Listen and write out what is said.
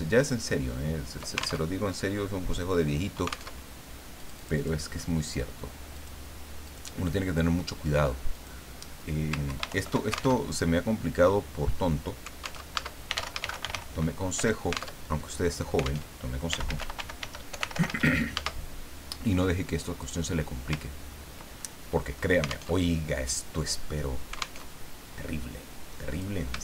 Ya es en serio, se lo digo en serio, es un consejo de viejito, pero es que es muy cierto. Uno tiene que tener mucho cuidado. Esto se me ha complicado por tonto. Tome consejo, aunque usted esté joven, tome consejo. Y no deje que esta cuestión se le complique. Porque créame, oiga, esto es pero terrible, terrible.